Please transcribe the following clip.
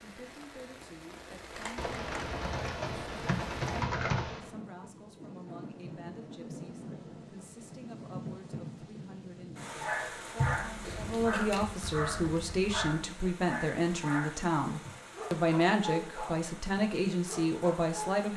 Some rascals from among a band of gypsies, consisting of upwards of 300 several of the officers who were stationed to prevent their entering the town, by magic, by satanic agency, or by sleight of